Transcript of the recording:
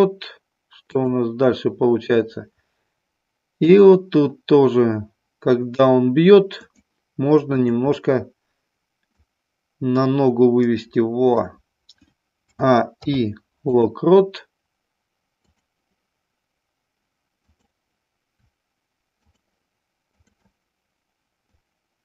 Вот что у нас дальше получается. И вот тут тоже, когда он бьет, можно немножко на ногу вывести. Во. И локрот.